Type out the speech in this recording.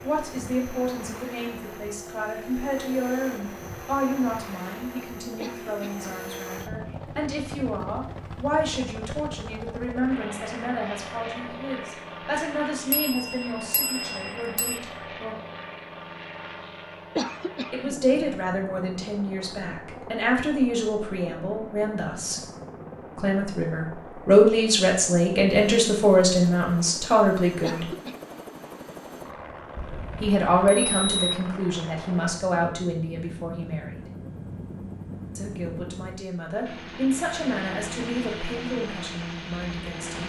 What is the importance of the name of the place, Clara, compared to your own? Are you not mine? He continued, throwing his arms round her. And if you are, why should you torture me with the remembrance that another has called you his? That another's name has been your signature, your date, It was dated rather more than 10 years back, and after the usual preamble, ran thus. Klamath River. Road leaves Rhett's Lake and enters the forest and mountains, tolerably good. He had already come to the conclusion that he must go out to India before he married. Sir Gilbert, my dear mother, in such a manner as to leave a painful impression in my mind against him.